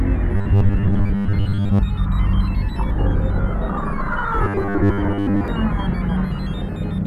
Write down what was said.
(no speech)